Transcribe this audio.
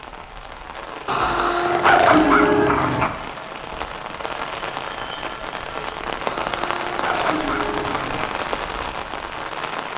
(no speech)